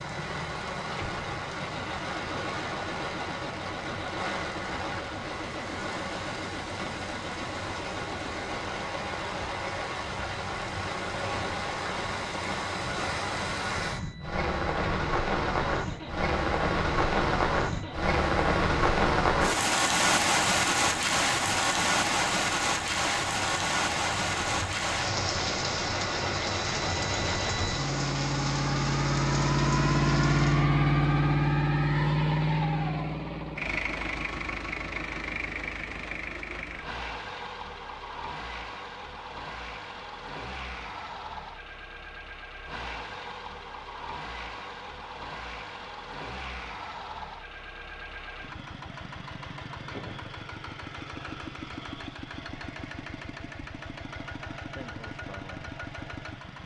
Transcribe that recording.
(no speech)